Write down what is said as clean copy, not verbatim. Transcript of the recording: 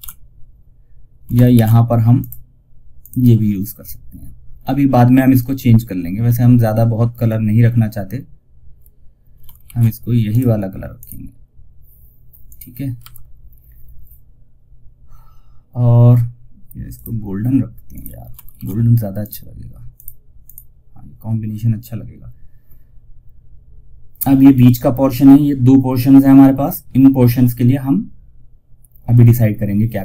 या यहाँ पर हम ये भी यूज कर सकते हैं। अभी बाद में हम इसको चेंज कर लेंगे, वैसे हम ज़्यादा बहुत कलर नहीं रखना चाहते, हम इसको यही वाला कलर रखेंगे, ठीक है। और इसको गोल्डन रखते हैं यार, गोल्डन ज़्यादा अच्छा लगेगा, हाँ कॉम्बिनेशन अच्छा लगेगा। अब ये बीच का पोर्शन है, ये 2 पोर्शंस है हमारे पास, इन पोर्शंस के लिए हम अभी डिसाइड करेंगे क्या